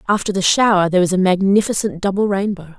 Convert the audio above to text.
After the shower, there was a magnificent double rainbow.